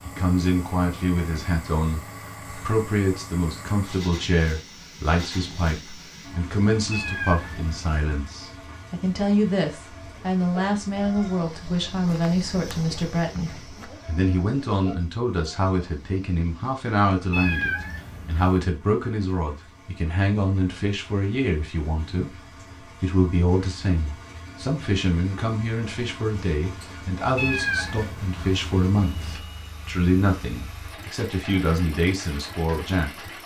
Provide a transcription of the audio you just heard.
comes in quietly with his hat on, appropriates the most comfortable chair, lights his pipe, and commences to puff in silence. I can tell you this, I am the last man in the world to wish harm of any sort to Mr. Breton. And then he went on and told us how it had taken him half an hour to land it, and how it had broken his rod. You can hang on and fish for a year if you want to. It will be all the same. Some fishermen come here and fish for a day, and others stop and fish for a month. Truly nothing, except a few dozen dace and a score of jack,